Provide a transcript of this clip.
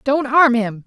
Don't harm him.